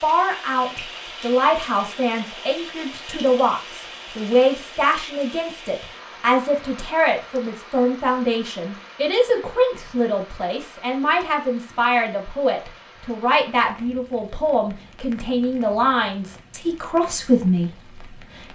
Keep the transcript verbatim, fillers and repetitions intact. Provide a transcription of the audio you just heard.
Far out, the lighthouse stands anchored to the rocks, the waves dashing against it, as if to tear it from its firm foundation. It is a quaint little place, and might have inspired the poet to write that beautiful poem containing the lines, "Is he cross with me?